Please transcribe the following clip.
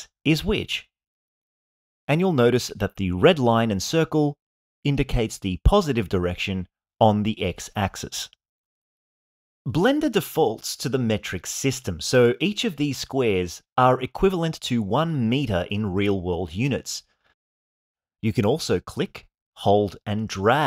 is which? And you'll notice that the red line and circle indicates the positive direction on the x-axis. Blender defaults to the metric system, so each of these squares are equivalent to 1 meter in real-world units. You can also click, hold, and drag